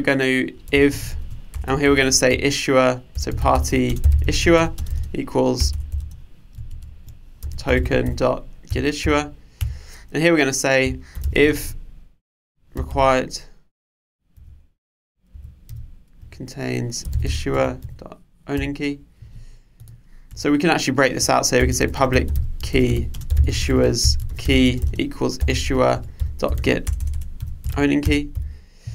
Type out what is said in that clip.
going to if, and here we're going to say issuer, so party issuer equals token.getIssuer, and here we're going to say if required contains issuer.owning key. So we can actually break this out, so we can say public key issuers key equals issuer.getOwning key.